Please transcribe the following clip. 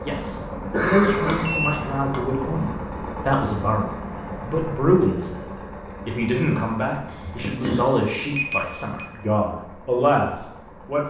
Yes, the first race we might drive to Woodpoint, that was a bummer. But Bruin said, if he didn't come back, he should lose all his sheep by summer. God, alas, what